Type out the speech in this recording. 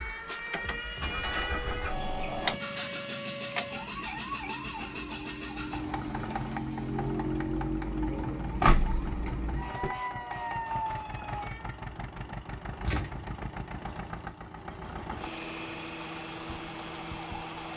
(no speech)